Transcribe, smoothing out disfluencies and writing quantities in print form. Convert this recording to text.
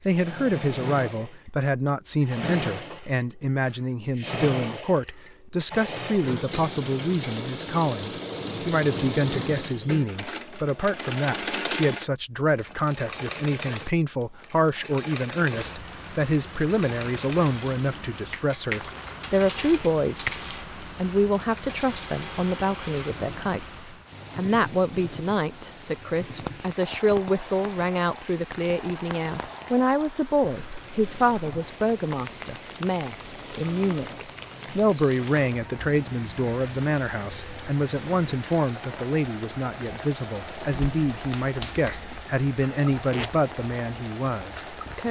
They had heard of his arrival, but had not seen him enter, and, imagining him still in the court, discussed freely the possible reason of his calling. He might have begun to guess his meaning, but apart from that, she had such dread of contact with anything painful, harsh, or even earnest, that his preliminaries alone were enough to distress her. There are 2 boys, and we will have to trust them on the balcony with their kites. And that won't be tonight, said Chris, as a shrill whistle rang out through the clear evening air. When I was a boy, his father was burgomaster, mayor, in Munich. Melbury rang at the tradesman's door of the manor house, and was at once informed that the lady was not yet visible, as indeed he might have guessed had he been anybody but the man he was.